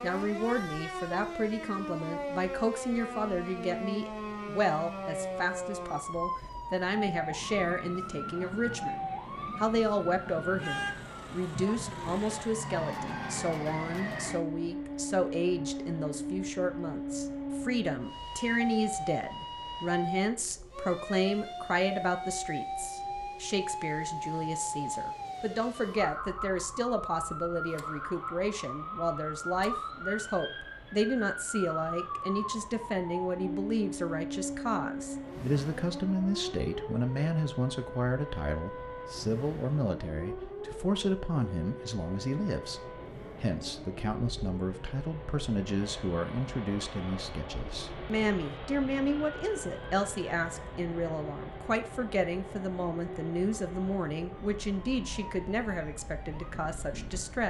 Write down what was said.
Now reward me for that pretty compliment by coaxing your father to get me well as fast as possible, that I may have a share in the taking of Richmond. How they all wept over him, reduced almost to a skeleton, so wan, so weak, so aged in those few short months. Freedom, tyranny is dead. Run hence, proclaim, cry it about the streets. Shakespeare's Julius Caesar. But don't forget that there is still a possibility of recuperation. While there's life, there's hope. They do not see alike, and each is defending what he believes a righteous cause. It is the custom in this state, when a man has once acquired a title, civil or military, to force it upon him as long as he lives. Hence, the countless number of titled personages who are introduced in these sketches. Mammy, dear Mammy, what is it? Elsie asked in real alarm, quite forgetting for the moment the news of the morning, which indeed she could never have expected to cause such distress.